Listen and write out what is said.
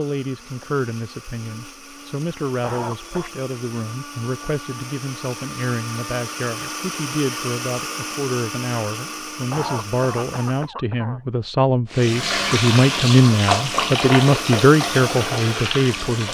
The ladies concurred in this opinion, so Mr. Rattle was pushed out of the room and requested to give himself an airing in the backyard, which he did for about a quarter of an hour, when Mrs. Bardell announced to him with a solemn face that he might come in now, but that he must be very careful how he behaved toward his